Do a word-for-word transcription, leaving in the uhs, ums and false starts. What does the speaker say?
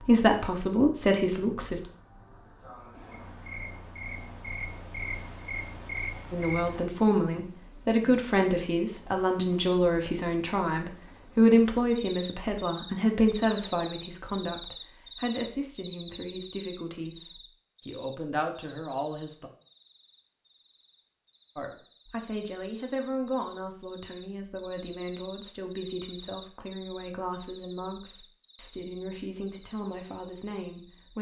"Is that possible?" said his looks. In the world than formerly, that a good friend of his, a London jeweller of his own tribe, who had employed him as a peddler and had been satisfied with his conduct, had assisted him through his difficulties. He opened out to her all his heart. "I say, Jelly, has everyone gone?" asked Lord Tony, as the worthy landlord still busied himself clearing away glasses and mugs. "I persisted in refusing to tell my father's name,